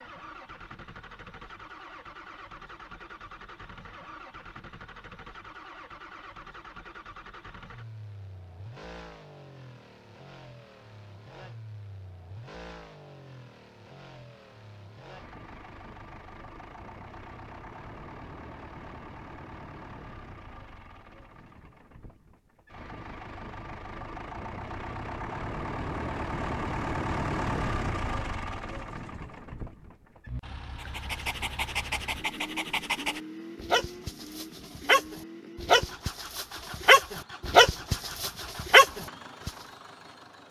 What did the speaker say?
(no speech)